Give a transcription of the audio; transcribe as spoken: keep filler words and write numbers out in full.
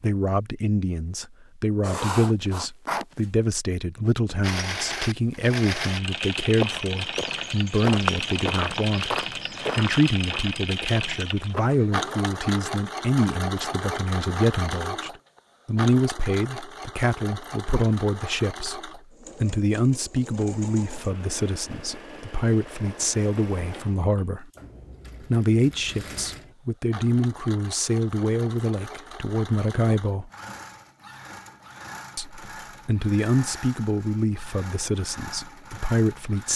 They robbed Indians. They robbed villages. They devastated little towns, taking everything that they cared for and burning what they did not want, and treating the people they captured with violent cruelties than any in which the buccaneers had yet indulged. The money was paid, the cattle were put on board the ships, and to the unspeakable relief of the citizens, the pirate fleet sailed away from the harbor. Now the eight ships, with their demon crews, sailed away over the lake toward Maracaibo, and to the unspeakable relief of the citizens, the pirate fleet